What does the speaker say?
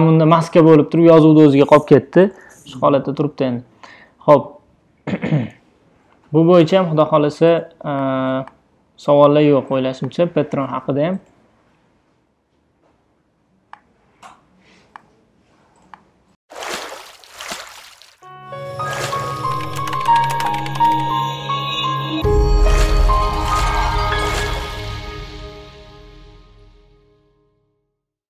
Bunda maska bo'lib turib yozuvni o'ziga qolib ketdi. Shu holatda turibdi endi. Xo'p. Bu bo'yicha ham xudo xolasa savollar yo'q o'ylashimcha, Patreon haqida ham.